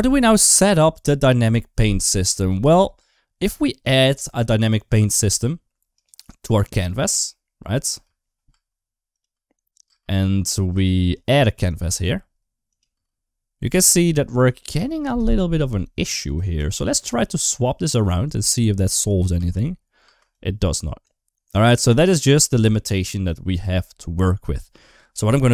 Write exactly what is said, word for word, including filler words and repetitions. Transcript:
How do we now set up the dynamic paint system? Well, if we add a dynamic paint system to our canvas, right? And we add a canvas here. You can see that we're getting a little bit of an issue here. So let's try to swap this around and see if that solves anything. It does not. All right, so that is just the limitation that we have to work with. So what I'm going